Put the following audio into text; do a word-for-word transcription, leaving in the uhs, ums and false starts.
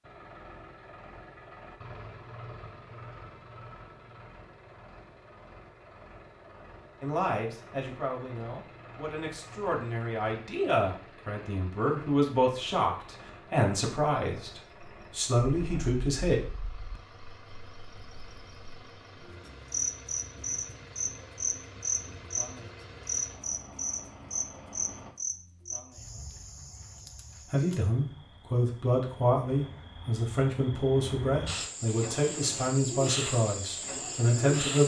In lives, as you probably know. What an extraordinary idea, cried the Emperor, who was both shocked and surprised. Slowly he drooped his head. Have you done? Quoth Blood quietly, as the Frenchmen paused for breath. They would take the Spaniards by surprise, and attempt to